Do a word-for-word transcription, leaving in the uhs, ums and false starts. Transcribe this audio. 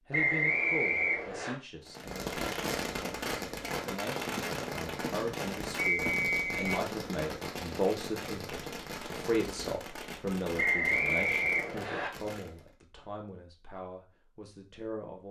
Having been cruel, licentious, and the nation of courage and despair, and might have made a convulsive effort to free itself from military domination. Cromwell, at the time when his power was the terror of all